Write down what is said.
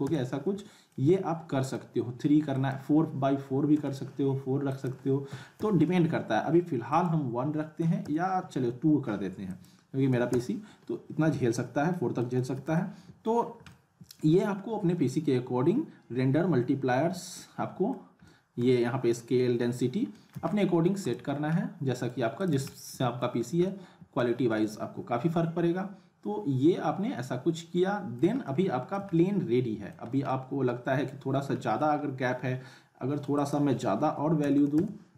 Okay, ऐसा कुछ ये आप कर सकते हो। 3 करना है, 4/4 भी कर सकते हो, 4 रख सकते हो, तो डिपेंड करता है। अभी फिलहाल हम 1 रखते हैं या चलो 2 कर देते हैं, क्योंकि मेरा पीसी तो इतना झेल सकता है, 4 तक झेल सकता है। तो ये आपको अपने पीसी के अकॉर्डिंग रेंडर मल्टीप्लायर्स आपको ये यहाँ पे स्केल डेंसिटी अपने अकॉर्डिंग सेट करना है, जैसा कि आपका जिससे आपका पीसी है क्वालिटी वाइज आपको काफ़ी फ़र्क पड़ेगा। तो ये आपने ऐसा कुछ किया, देन अभी आपका प्लेन रेडी है। अभी आपको लगता है कि थोड़ा सा ज़्यादा अगर गैप है, अगर थोड़ा सा मैं ज़्यादा और वैल्यू दूँ